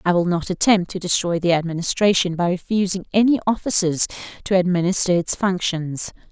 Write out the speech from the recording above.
I will not attempt to destroy the administration by refusing any officers to administer its functions.